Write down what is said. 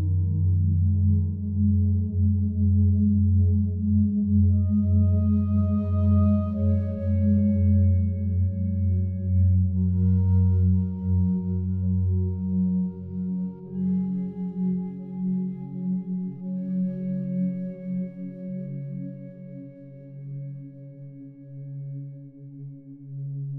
(no speech)